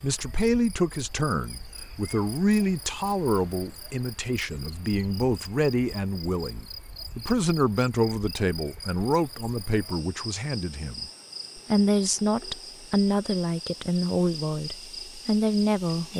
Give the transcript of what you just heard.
Mr. Paley took his turn with a really tolerable imitation of being both ready and willing. The prisoner bent over the table and wrote on the paper which was handed him. And there's not another like it in the whole world, and there never